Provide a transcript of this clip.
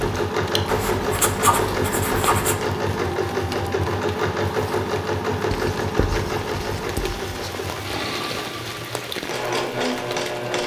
(no speech)